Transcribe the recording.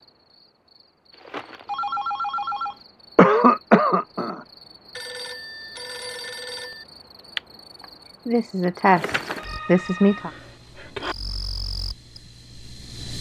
This is a test. This is me talking.